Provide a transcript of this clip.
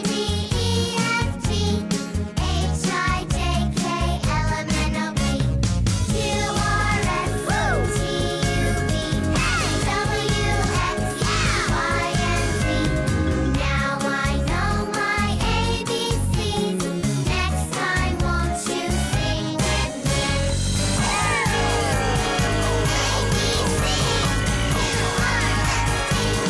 (no speech)